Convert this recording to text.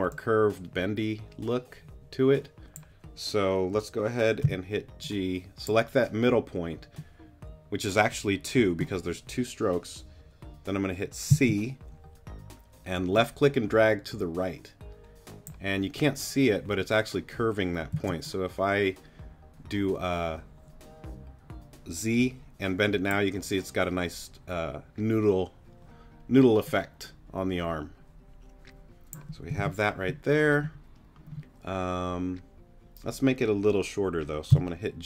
more curved, bendy look to it. So let's go ahead and hit G, select that middle point, which is actually 2 because there's 2 strokes. Then I'm going to hit C and left click and drag to the right. And you can't see it, but it's actually curving that point. So if I do Z and bend it now, you can see it's got a nice noodle effect on the arm. So we have that right there. Let's make it a little shorter though. So I'm going to hit